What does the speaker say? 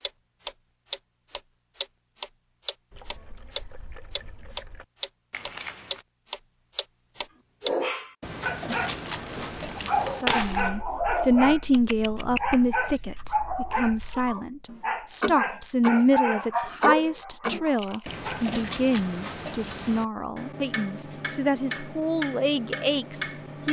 Suddenly, the nightingale up in the thicket becomes silent, stops in the middle of its highest trill, and begins to snarl, tightens so that his whole leg aches.